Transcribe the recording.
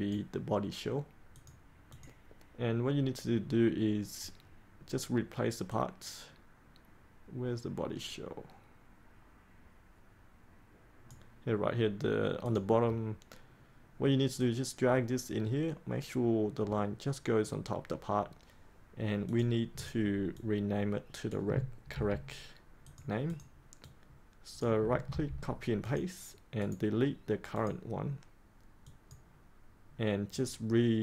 be the body shell. And what you need to do is just replace the parts. Where's the body shell? Here, right here, on the bottom. What you need to do is just drag this in here. Make sure the line just goes on top of the part, and we need to rename it to the correct name. So right click, copy and paste, and delete the current one, and just